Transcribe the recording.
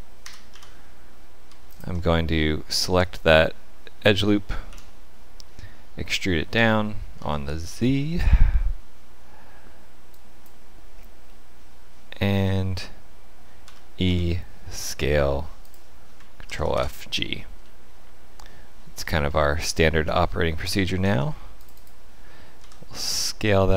I'm going to select that edge loop, extrude it down on the Z, and E scale, Control F G. It's kind of our standard operating procedure now. We'll scale that.